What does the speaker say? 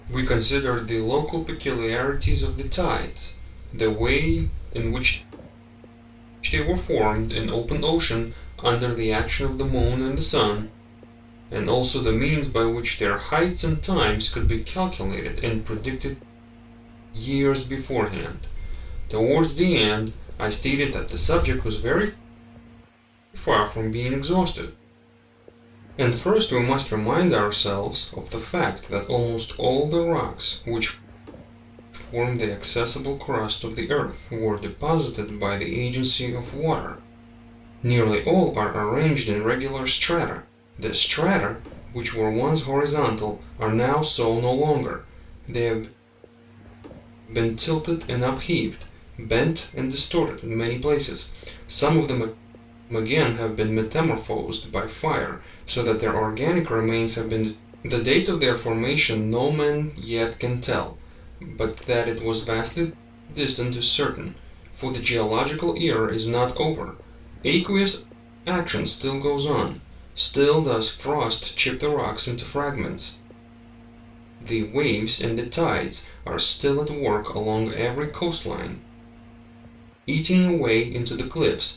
We consider the local peculiarities of the tides, the way in which they were formed in open ocean under the action of the moon and the sun, and also the means by which their heights and times could be calculated and predicted years beforehand. Towards the end, I stated that the subject was very far from being exhausted. And first we must remind ourselves of the fact that almost all the rocks which form the accessible crust of the earth were deposited by the agency of water. Nearly all are arranged in regular strata. The strata, which were once horizontal, are now so no longer. They have been tilted and upheaved, bent and distorted in many places. Some of them again have been metamorphosed by fire, so that their organic remains have been... The date of their formation no man yet can tell, but that it was vastly distant is certain, for the geological era is not over. Aqueous action still goes on. Still does frost chip the rocks into fragments. The waves and the tides are still at work along every coastline, eating away into the cliffs,